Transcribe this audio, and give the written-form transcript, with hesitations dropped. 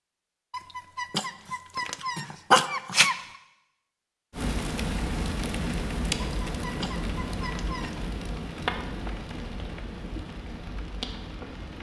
(no speech)